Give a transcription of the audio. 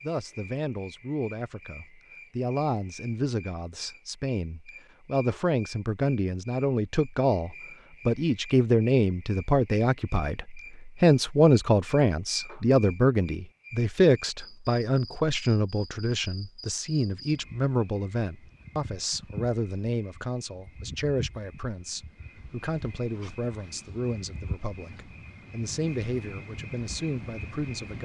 Thus the Vandals ruled Africa, the Alans and Visigoths Spain, while the Franks and Burgundians not only took Gaul, but each gave their name to the part they occupied. Hence one is called France, the other Burgundy. They fixed, by unquestionable tradition, the scene of each memorable event. Office, or rather the name of consul, was cherished by a prince, who contemplated with reverence the ruins of the Republic, and the same behavior which had been assumed by the prudence of a